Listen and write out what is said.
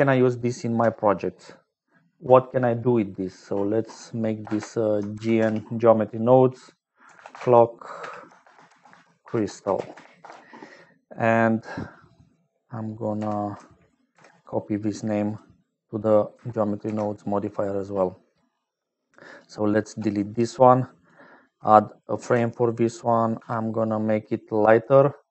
can I use this in my project? What can I do with this? So let's make this GN geometry nodes clock crystal, and I'm gonna copy this name to the geometry nodes modifier as well. So let's delete this one, add a frame for this one. I'm gonna make it lighter